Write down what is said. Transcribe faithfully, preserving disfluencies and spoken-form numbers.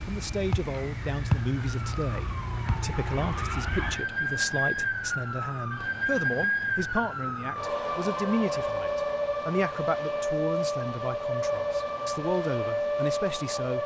From the stage of old down to the movies of today, the typical artist is pictured with a slight, slender hand. Furthermore, his partner in the act was of diminutive height, and the acrobat looked tall and slender by contrast. It's the world over, and especially so